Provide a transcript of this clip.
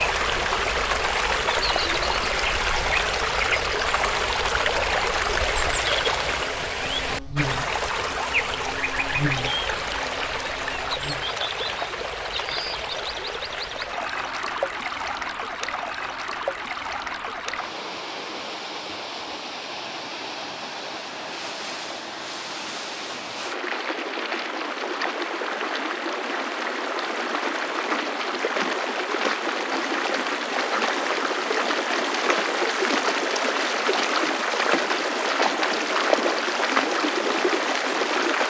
(no speech)